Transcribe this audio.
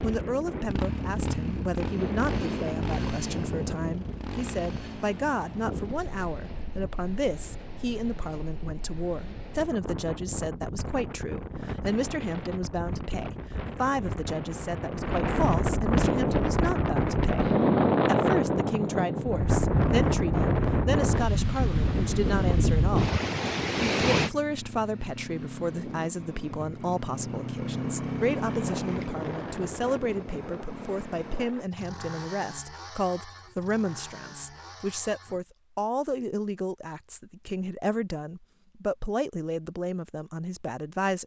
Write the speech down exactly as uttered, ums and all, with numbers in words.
When the Earl of Pembroke asked him whether he would not give way on that question for a time, he said, by God, not for one hour; and upon this he and the Parliament went to war. Seven of the judges said that was quite true, and Mr. Hampden was bound to pay. Five of the judges said that was quite false, and Mr. Hampden was not bound to pay. At first the king tried force, then treaty, then a Scottish Parliament which did not answer at all. Yet flourished Father Petre before the eyes of the people on all possible occasions. Great opposition in the Parliament to a celebrated paper put forth by Pym and Hampden and the rest, called the Remonstrance, which set forth all the illegal acts that the king had ever done, but politely laid the blame of them on his bad advisers.